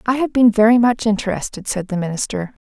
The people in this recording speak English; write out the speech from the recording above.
"I have been very much interested," said the minister.